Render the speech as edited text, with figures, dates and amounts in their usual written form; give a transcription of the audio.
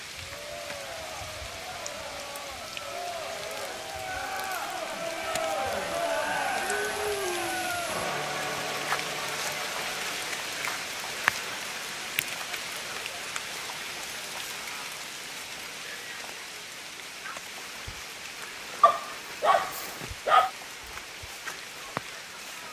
(no speech)